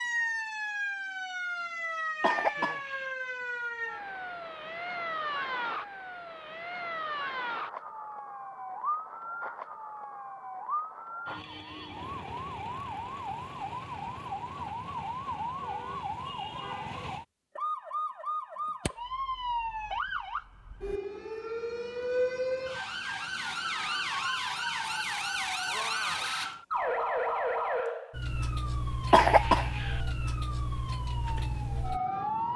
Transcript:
(no speech)